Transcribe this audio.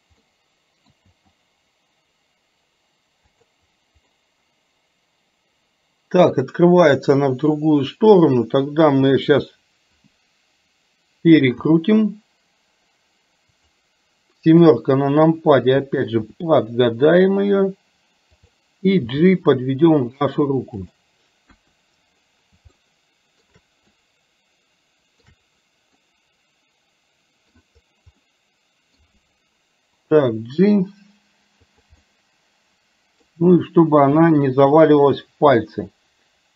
Так, открывается она в другую сторону. Тогда мы сейчас перекрутим. Семерка на нампаде, опять же, подгадаем ее. И G подведем в нашу руку. Так, G. Ну и чтобы она не заваливалась в пальцы.